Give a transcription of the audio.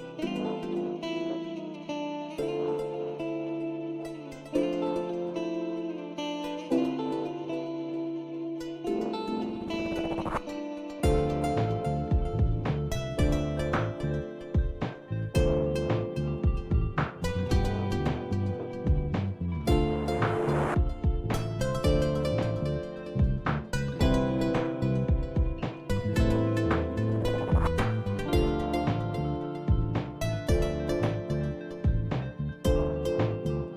(no speech)